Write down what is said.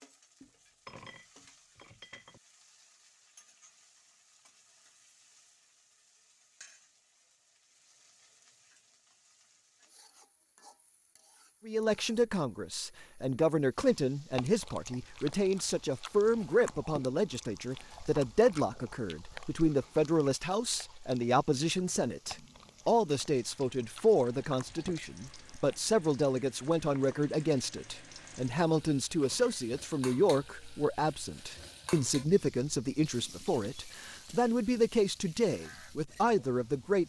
Re-election to Congress, and Governor Clinton and his party retained such a firm grip upon the legislature that a deadlock occurred between the Federalist House and the opposition Senate. All the states voted for the Constitution, but several delegates went on record against it, and Hamilton's two associates from New York were absent. In significance of the interest before it, than would be the case today with either of the great